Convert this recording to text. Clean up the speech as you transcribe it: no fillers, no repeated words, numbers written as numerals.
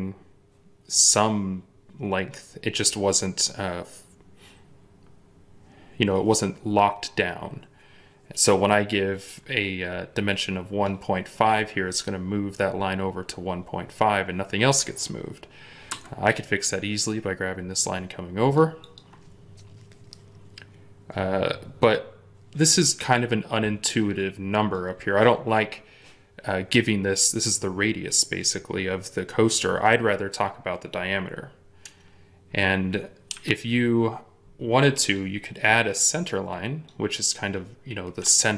some length. It just wasn't, you know, it wasn't locked down. So when I give a dimension of 1.5 here, it's going to move that line over to 1.5 and nothing else gets moved. I could fix that easily by grabbing this line and coming over. But this is kind of an unintuitive number up here. I don't like giving this is the radius basically of the coaster. I'd rather talk about the diameter. And if you wanted to, you could add a center line, which is kind of, you know, the center